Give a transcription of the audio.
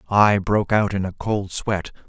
I broke out in a cold sweat,